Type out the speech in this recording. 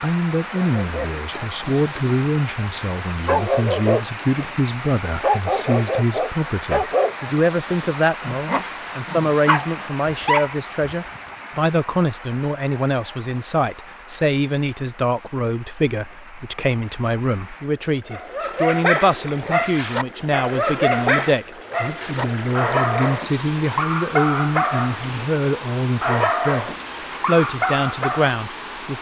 and at any one of yours has sworn to revenge himself on you because you executed his brother and seized his property. Did you ever think of that, Noel? And some arrangement for my share of this treasure? Neither Coniston nor anyone else was in sight, save Anita's dark-robed figure, which came into my room. He retreated, joining the bustle and confusion which now was beginning on the deck. Theodore had been sitting behind the oven and had heard all that was said. Floated down to the ground, with